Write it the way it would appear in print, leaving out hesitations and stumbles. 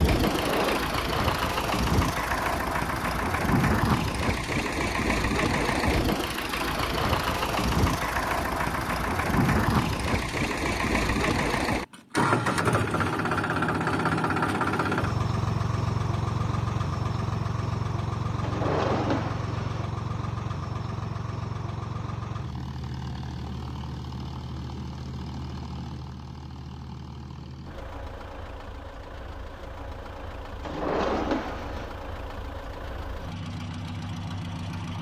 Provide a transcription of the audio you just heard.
(no speech)